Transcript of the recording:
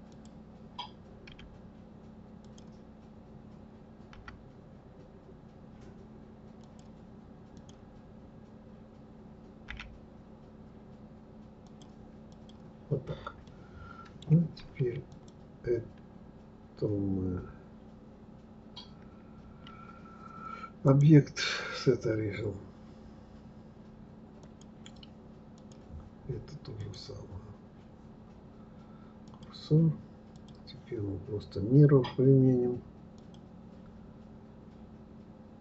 Вот так. Ну, теперь это мы объект set origin. Это то же самое. Курсор. Теперь мы просто mirror применим.